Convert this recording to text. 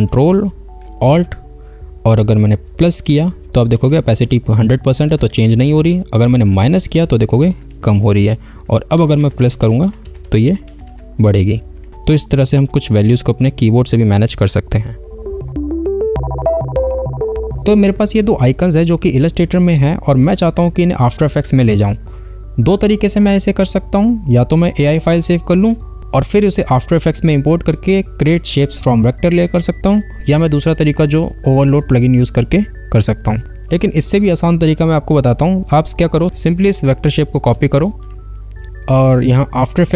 Control alt, और अगर मैंने प्लस किया तो आप देखोगे ऑपेसिटी 100% है तो चेंज नहीं हो रही। अगर मैंने माइनस किया तो देखोगे कम हो रही है, और अब अगर मैं प्लस करूँगा तो ये बढ़ेगी। तो इस तरह से हम कुछ वैल्यूज़ को अपने कीबोर्ड से भी मैनेज कर सकते हैं। तो मेरे पास ये 2 आइकन्स है जो कि इलस्ट्रेटर में है, और मैं चाहता हूँ कि इन्हें आफ्टर इफेक्ट्स में ले जाऊँ। 2 तरीके से मैं इसे कर सकता हूँ, या तो मैं AI फाइल सेव कर लूँ और फिर उसे आफ्टर इफेक्ट्स में इंपोर्ट करके create shapes from vector layer कर सकता हूँ, या मैं दूसरा तरीका जो ओवरलोड प्लगइन यूज़ करके कर सकता हूँ। लेकिन इससे भी आसान तरीका मैं आपको बताता हूँ। आप क्या करो, सिंपली इस वेक्टर शेप को कॉपी करो और यहाँ आफ्टर